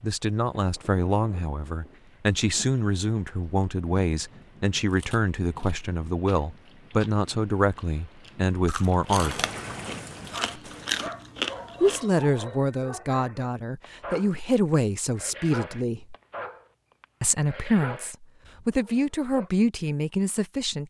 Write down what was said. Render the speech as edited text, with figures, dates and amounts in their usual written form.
This did not last very long, however, and she soon resumed her wonted ways, and she returned to the question of the will, but not so directly, and with more art. Whose letters were those, goddaughter, that you hid away so speedily? As an appearance, with a view to her beauty making it sufficient